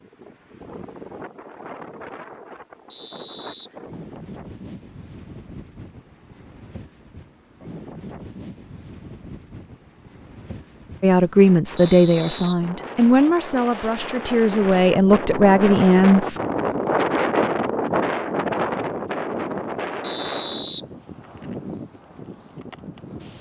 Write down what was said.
Out agreements the day they are signed. And when Marcella brushed her tears away and looked at Raggedy Ann,